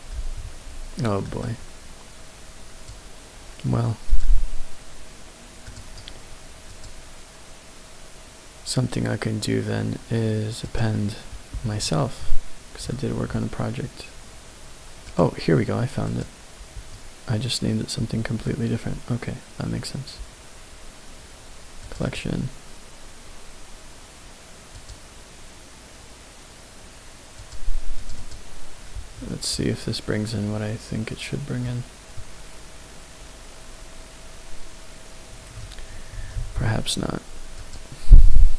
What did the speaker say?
Oh boy. Well, something I can do then is append myself, because I did work on the project. Oh, here we go, I found it. I just named it something completely different. Okay, that makes sense. Collection. Let's see if this brings in what I think it should bring in. Perhaps not.